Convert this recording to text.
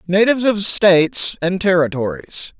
Natives of states and territories.